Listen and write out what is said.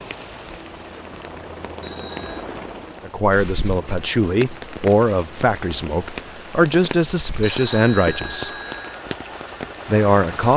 acquire the smell of patchouli or of factory smoke are just as suspicious and righteous. They are a